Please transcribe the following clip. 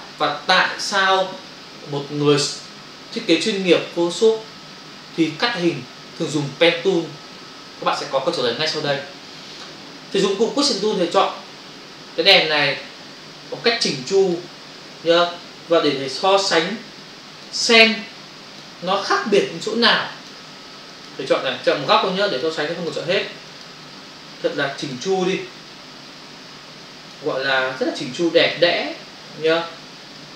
Và tại sao một người thiết kế chuyên nghiệp Photoshop thì cắt hình thường dùng Pen Tool? Các bạn sẽ có câu trả lời ngay sau đây. Thì dụng cụ Quicken Tool thì chọn cái đèn này một cách chỉnh chu nhá, và để so sánh xem nó khác biệt những chỗ nào để chọn này, chọn một góc thôi nhá, để so sánh không cần chọn hết, thật là chỉnh chu đi, gọi là rất là chỉnh chu đẹp đẽ nhá.